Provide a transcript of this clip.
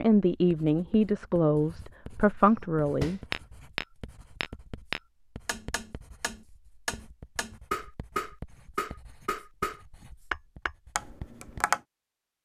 in the evening, he disclosed perfunctorily,